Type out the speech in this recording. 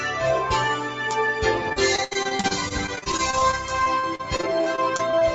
(no speech)